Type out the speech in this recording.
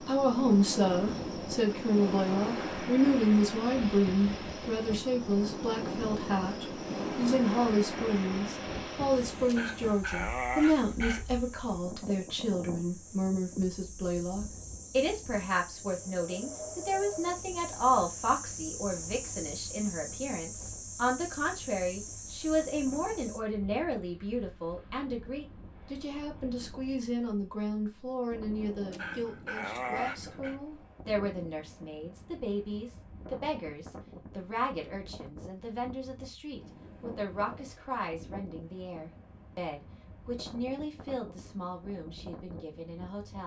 "Our home, sir," said Colonel Blaylock, removing his wide brimmed, rather shapeless black felt hat, "is in Holly Springs, Georgia." "The mountains ever call to their children," murmured Mrs. Blaylock. It is perhaps worth noting that there was nothing at all foxy or vixenish in her appearance. On the contrary, she was a more than ordinarily beautiful and "Did you happen to squeeze in on the ground floor in any of the gilt-edged dress, Colonel?" There were the nursemaids, the babies, the beggars, the ragged urchins, and the vendors of the street, with their raucous cries rending the air. Bed, which nearly filled the small room she had been given in a hotel.